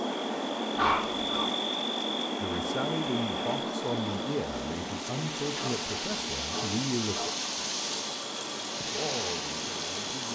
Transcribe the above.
The resounding box on the ear made the unfortunate professor real...